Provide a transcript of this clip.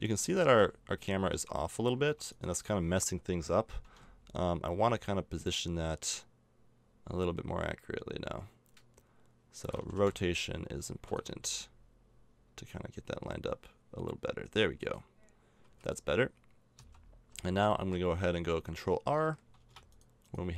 You can see that our camera is off a little bit, and that's kind of messing things up. I want to kind of position that a little bit more accurately now. So rotation is important to kind of get that lined up a little better. There we go. That's better. And now I'm going to go ahead and go Control R when we